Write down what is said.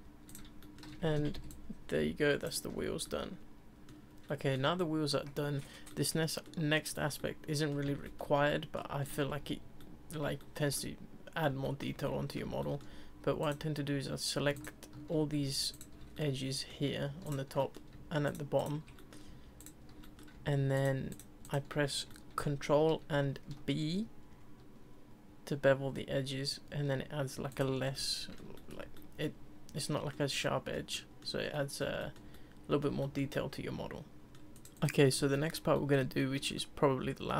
And there you go, that's the wheels done. Okay, now the wheels are done, this next aspect isn't really required, but I feel like it tends to add more detail onto your model. But what I tend to do is I select all these edges here on the top and at the bottom, and then I press Control and B to bevel the edges, and then it adds like a less, it's not like a sharp edge, so it adds a little bit more detail to your model. Okay, so the next part we're going to do, which is probably the last